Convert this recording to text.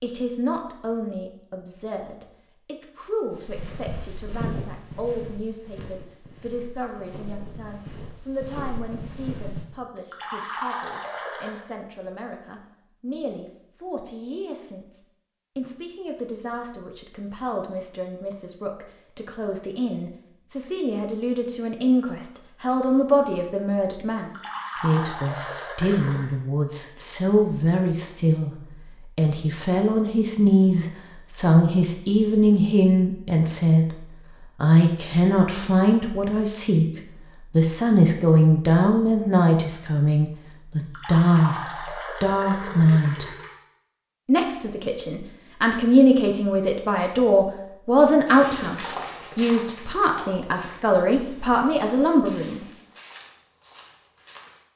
It is not only absurd, it's cruel to expect you to ransack old newspapers for discoveries in Yucatan from the time when Stevens published his travels in Central America, nearly 40 years since. In speaking of the disaster which had compelled Mr. and Mrs. Rook to close the inn, Cecilia had alluded to an inquest held on the body of the murdered man. It was still in the woods, so very still, and he fell on his knees, sung his evening hymn, and said, "I cannot find what I seek. The sun is going down and night is coming, the dark, dark night." Next to the kitchen, and communicating with it by a door, was an outhouse, used partly as a scullery, partly as a lumber room.